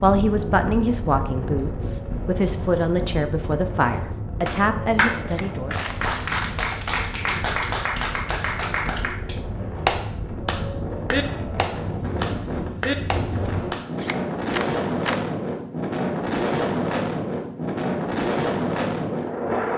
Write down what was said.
While he was buttoning his walking boots, with his foot on the chair before the fire, a tap at his study door.